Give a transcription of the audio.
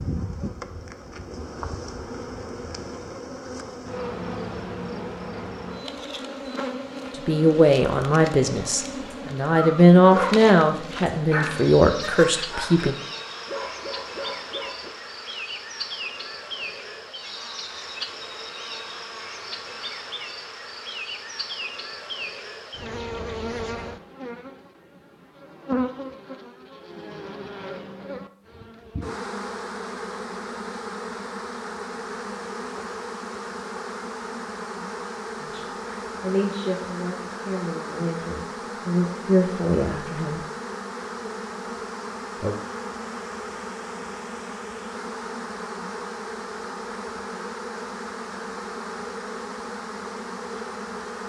To be away on my business, and I'd have been off now if it hadn't been for your cursed peeping. And each shift the next camera with the lantern and looked fearfully after him.